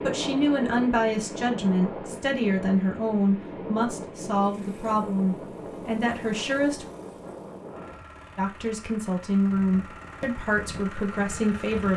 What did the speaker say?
but she knew an unbiased judgment, steadier than her own, must solve the problem, and that her surest doctor's consulting room parts were progressing favorably.